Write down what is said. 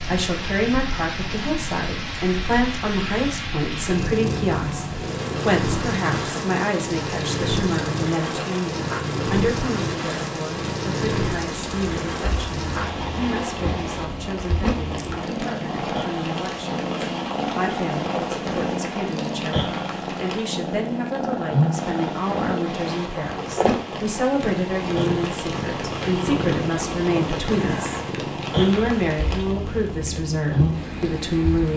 I shall carry my park up the hillside, and plant on the highest point some pretty kiosk, whence, perhaps, my eyes may catch the shimmer of the Mediterranean, under whom, therefore, for putting high esteem and affection, he must feel himself chosen ready to be the partner of coming elections. My family would support his candidature, and we should then have the delight of spending all our winters in Paris. We celebrated our union in secret, and secret it must remain between us. When you are married you will approve this reserve between Louis